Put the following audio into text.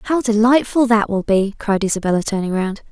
"How delightful that will be!" cried Isabella, turning round.